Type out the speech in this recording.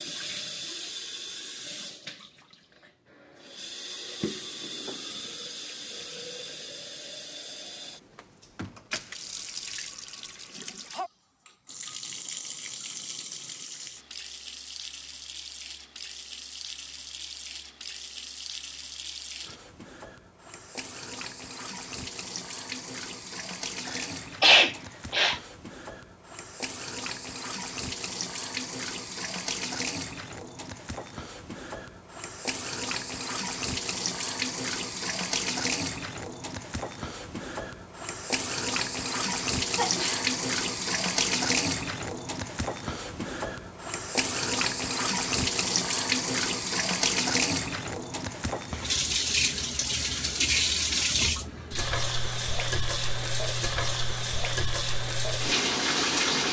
(no speech)